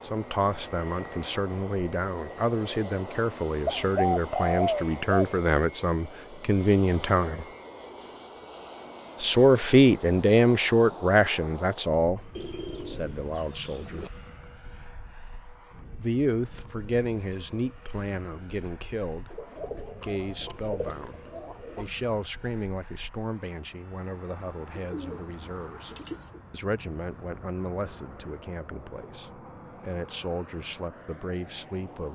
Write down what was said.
Some tossed them unconcernedly down. Others hid them carefully, asserting their plans to return for them at some convenient time. "Sore feet and damn short rations, that's all," said the loud soldier. The youth, forgetting his neat plan of getting killed, gazed spellbound. A shell screaming like a storm banshee went over the huddled heads of the reserves. His regiment went unmolested to a camping place, and its soldiers slept the brave sleep of